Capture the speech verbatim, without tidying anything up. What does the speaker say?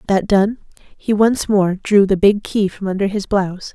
That done, he once more drew the big key from under his blouse